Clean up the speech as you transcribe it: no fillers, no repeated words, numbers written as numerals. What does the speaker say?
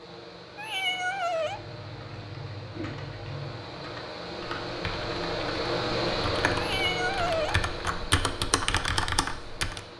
(no speech)